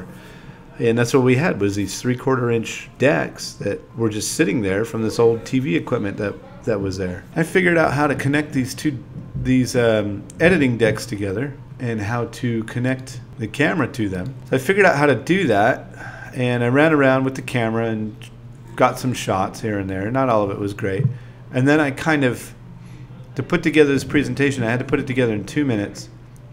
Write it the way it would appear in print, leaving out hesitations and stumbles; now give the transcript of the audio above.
And that's what we had, was these 3/4-inch decks that were just sitting there from this old TV equipment that was there. I figured out how to connect these editing decks together and how to connect the camera to them. So I figured out how to do that, and I ran around with the camera and got some shots here and there. Not all of it was great. And then I to put together this presentation, I had to put it together in 2 minutes.